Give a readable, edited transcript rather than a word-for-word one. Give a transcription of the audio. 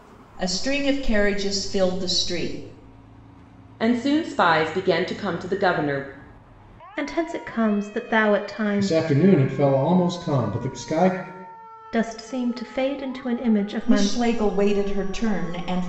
A string of carriages filled the street. And soon spies began to come to the governor. And hence it comes that thou at times... This afternoon it fell almost calm, but the sky... dost seem to fade into an image of my... Miss Schlegel waited her turn and